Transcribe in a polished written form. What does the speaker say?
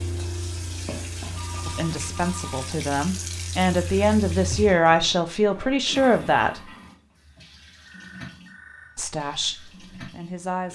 indispensable to them. And at the end of this year, I shall feel pretty sure of that. Stash. And his eyes